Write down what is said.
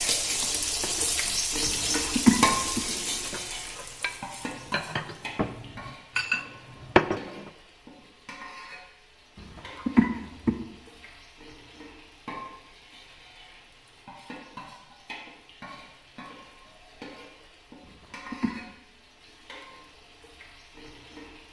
(no speech)